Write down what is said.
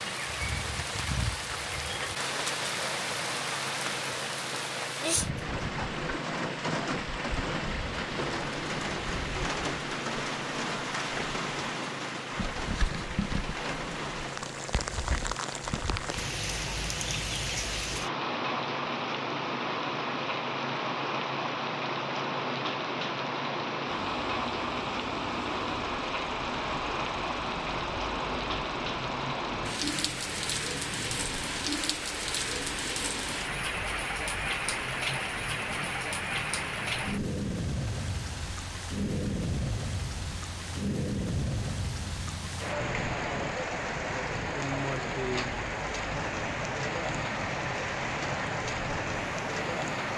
(no speech)